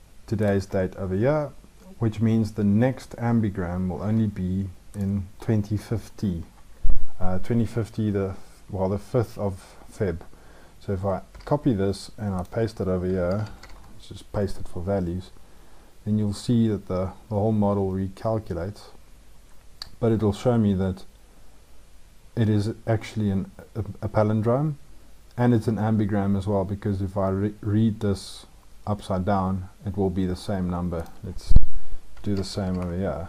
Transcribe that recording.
today's date over here, which means the next ambigram will only be in 2050. 2050, the 5th of Feb. So if I copy this and I paste it over here, let's just paste it for values, then you'll see that the whole model recalculates, but it'll show me that it is actually a palindrome, and it's an ambigram as well, because if I read this upside down, it will be the same number. Let's do the same over here.